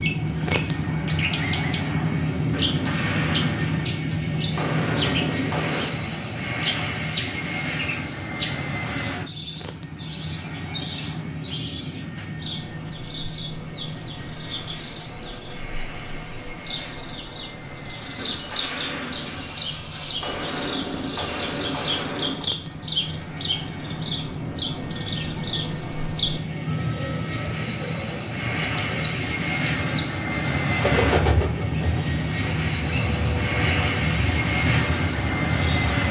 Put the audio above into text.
(no speech)